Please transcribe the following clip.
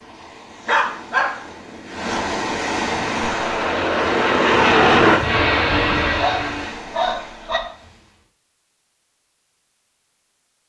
(no speech)